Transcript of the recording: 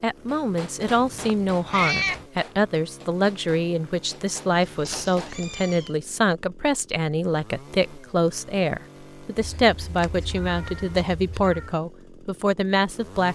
At moments it all seemed no harm. At others, the luxury in which this life was so contentedly sunk oppressed Annie like a thick, close air. To the steps by which she mounted to the heavy portico, before the massive black